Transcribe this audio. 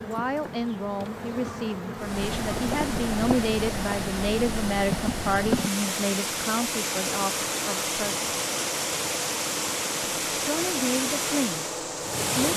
While in Rome, he received information that he had been nominated by the Native American Party in his native country for the office of president. Johnny Day the Flame.